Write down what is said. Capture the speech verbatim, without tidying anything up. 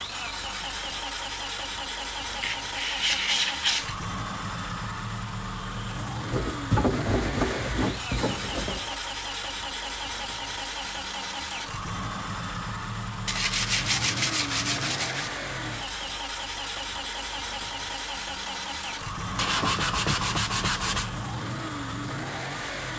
(no speech)